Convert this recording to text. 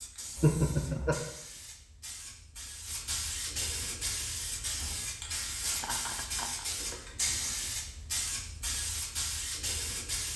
(no speech)